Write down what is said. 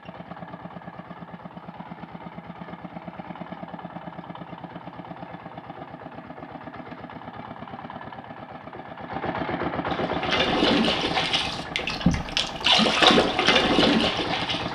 (no speech)